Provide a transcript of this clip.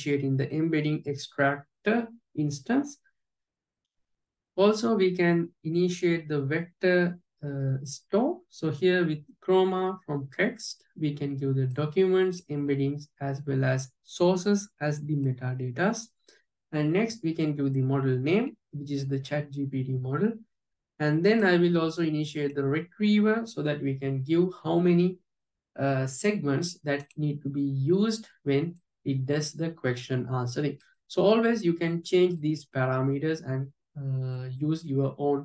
in the embedding extractor instance. Also, we can initiate the vector store. So here with Chroma from text, we can give the documents, embeddings, as well as sources as the metadata. And next, we can give the model name, which is the ChatGPT model. And then I will also initiate the retriever so that we can give how many segments that need to be used when it does the question answering. So always you can change these parameters and use your own